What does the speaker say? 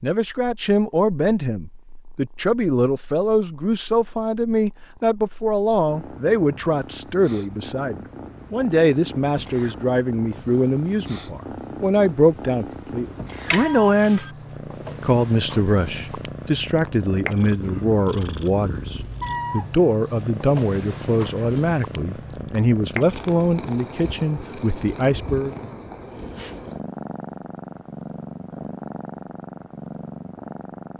never scratch him or bend him. The chubby little fellows grew so fond of me that before long they would trot sturdily beside me. One day this master was driving me through an amusement park when I broke down completely. "Gwendolen!" called Mr. Rush, distractedly amid the roar of waters. The door of the dumbwaiter closed automatically, and he was left alone in the kitchen with the iceberg.